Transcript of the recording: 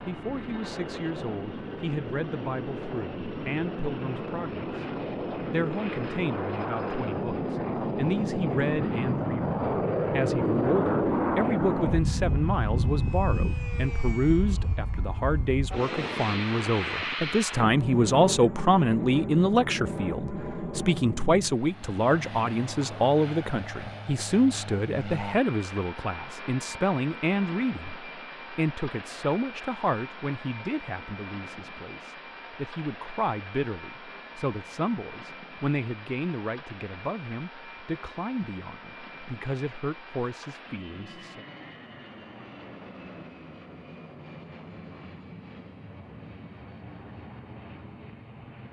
Before he was 6 years old, he had read the Bible through and Pilgrim's Progress. Their home contained only about 20 books, and these he read and reread. As he grew older, every book within 7 miles was borrowed and perused after the hard day's work of farming was over. At this time, he was also prominently in the lecture field, speaking twice a week to large audiences all over the country. He soon stood at the head of his little class in spelling and reading, and took it so much to heart when he did happen to lose his place that he would cry bitterly, so that some boys, when they had gained the right to get above him, declined the honor because it hurt Horace's feelings so.